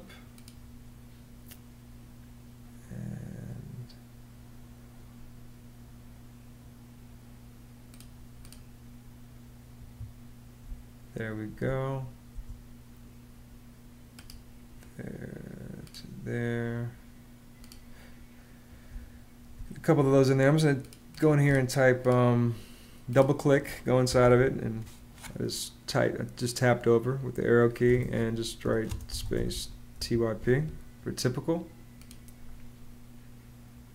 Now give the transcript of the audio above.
And there we go. There to there. A couple of those in there. I'm just going to go in here and type double click, go inside of it, and I just tapped over with the arrow key and just write space TYP for typical.